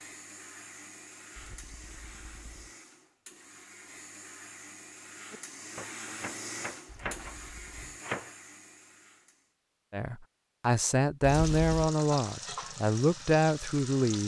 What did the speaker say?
There. I sat down there on a log. I looked out through the leaves.